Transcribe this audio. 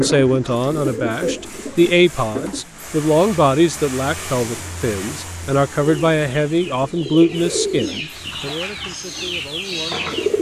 Say went on unabashed, the apods, with long bodies that lack pelvic fins and are covered by a heavy, often glutinous skin, consisting of only one